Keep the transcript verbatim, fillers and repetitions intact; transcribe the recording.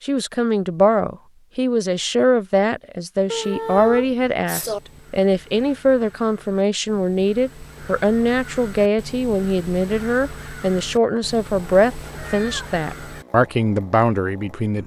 She was coming to borrow. He was as sure of that as though she already had asked, and if any further confirmation were needed, her unnatural gaiety when he admitted her and the shortness of her breath finished that. Marking the boundary between the